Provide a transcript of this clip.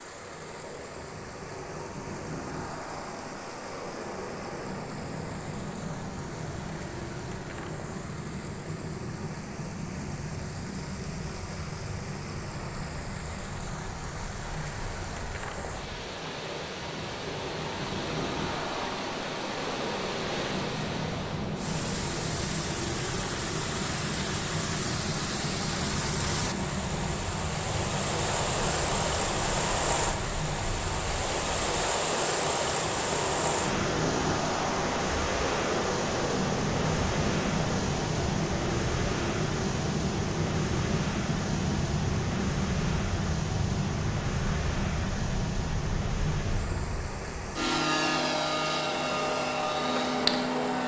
(no speech)